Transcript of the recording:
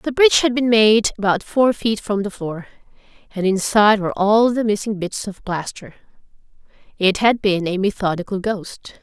The bridge had been made about 4 feet from the floor, and inside were all the missing bits of plaster. It had been a methodical ghost.